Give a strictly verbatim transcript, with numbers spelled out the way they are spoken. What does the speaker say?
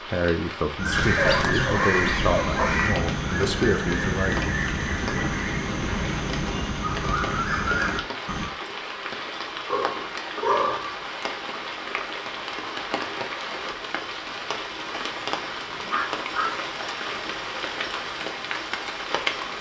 Harry focus. Ok, ciao. No, da spirit vai.